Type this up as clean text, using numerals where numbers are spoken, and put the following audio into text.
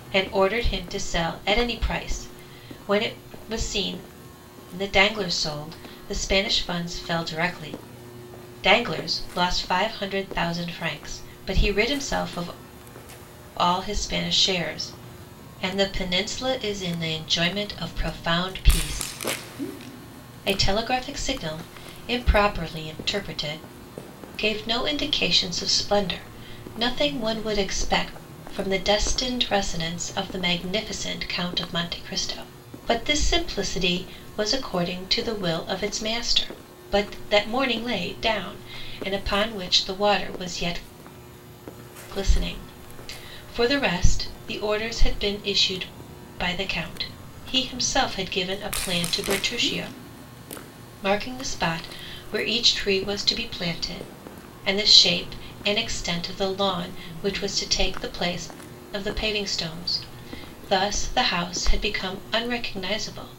and ordered him to sell at any price. When it was seen the Danglars sold, the Spanish funds fell directly. Danglars lost 500,000 francs, but he rid himself of all his Spanish shares, and the peninsula is in the enjoyment of profound peace. A telegraphic signal, improperly interpreted, gave no indications of splendor, nothing one would expect from the destined residence of the magnificent Count of Monte Cristo. But this simplicity was according to the will of its master. But that morning lay down, and upon which the water was yet glistening. For the rest, the orders had been issued by the Count. He himself had given a plan to Bertuccio, marking the spot where each tree was to be planted, and the shape and extent of the lawn which was to take the place of the paving stones. Thus the house had become unrecognizable,